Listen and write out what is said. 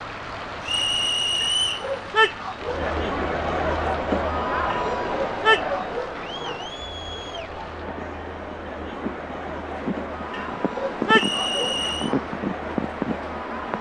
(no speech)